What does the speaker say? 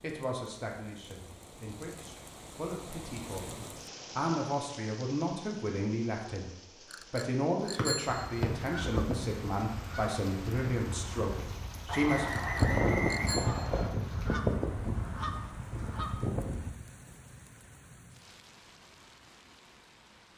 It was a stagnation in which, full of pity for him, Anne of Austria would not have willingly left him, but in order to attract the attention of the sick man by some brilliant stroke, she must...